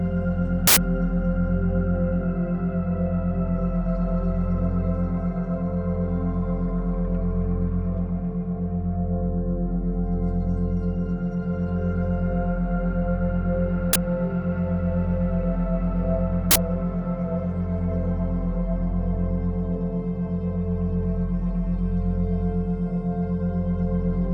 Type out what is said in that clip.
(no speech)